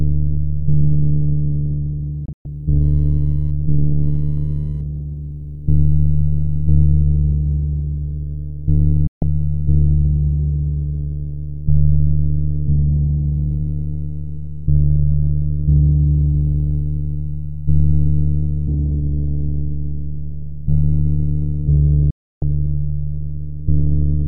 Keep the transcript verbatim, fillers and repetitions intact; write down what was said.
(no speech)